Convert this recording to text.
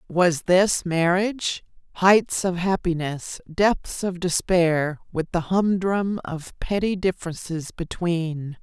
Was this marriage? Heights of happiness, depths of despair, with the humdrum of petty differences between.